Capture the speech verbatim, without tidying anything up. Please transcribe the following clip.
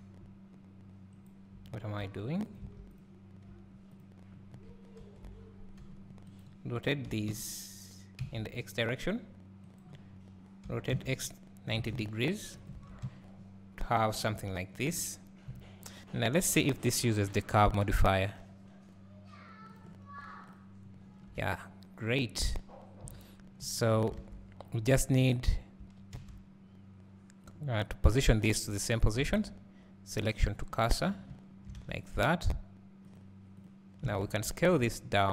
What am I doing? Rotate these in the X direction. Rotate X ninety degrees to have something like this. Now let's see if this uses the curve modifier. Yeah, great. So we just need uh, to position these to the same position. Selection to cursor like that. Now we can scale this down